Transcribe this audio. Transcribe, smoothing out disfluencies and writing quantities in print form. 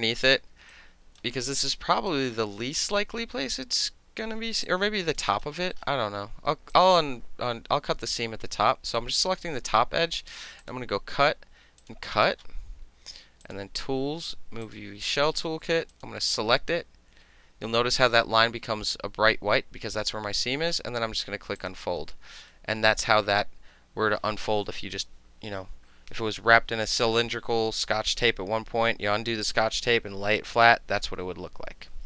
underneath it, because this is probably the least likely place it's gonna be, or maybe the top of it. I don't know. I'll cut the seam at the top. So I'm just selecting the top edge. I'm gonna go cut and cut, and then tools, move UV shell toolkit. I'm gonna select it. You'll notice how that line becomes a bright white because that's where my seam is, and then I'm just gonna click unfold, and that's how that were to unfold if you just, if it was wrapped in a cylindrical scotch tape at one point, you undo the scotch tape and lay it flat, that's what it would look like.